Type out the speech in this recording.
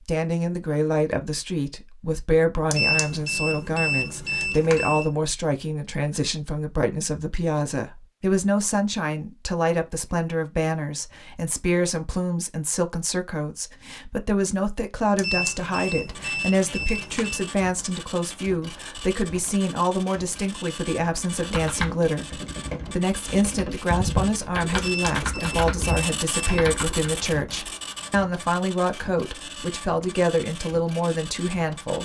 Standing in the gray light of the street, with bare brawny arms and soiled garments, they made all the more striking the transition from the brightness of the piazza. There was no sunshine to light up the splendor of banners, and spears and plumes and silken surcoats, but there was no thick cloud of dust to hide it, and as the picked troops advanced into close view, they could be seen all the more distinctly for the absence of dancing glitter. The next instant the grasp on his arm had relaxed, and Baldassar had disappeared within the church. Down the finely wrought coat, which fell together into little more than 2 handfuls,